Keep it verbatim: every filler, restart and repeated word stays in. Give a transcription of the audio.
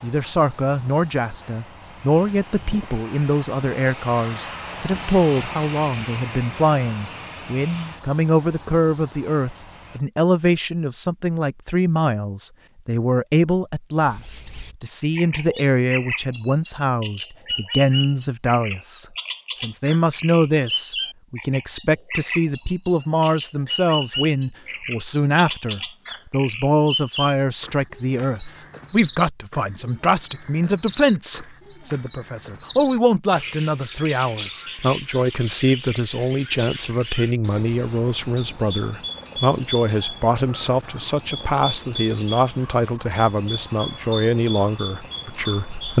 Neither Sarka nor Jasta, nor yet the people in those other air cars, could have told how long they had been flying, when, coming over the curve of the earth at an elevation of something like three miles, they were able at last to see into the area which had once housed the Gens of Dalius. Since they must know this, we can expect to see the people of Mars themselves when, or soon after, those balls of fire strike the earth. "We've got to find some drastic means of defense," said the professor, "or we won't last another three hours. Mountjoy conceived that his only chance of obtaining money arose from his brother. Mountjoy has brought himself to such a pass that he is not entitled to have a Miss Mountjoy any longer, Archer.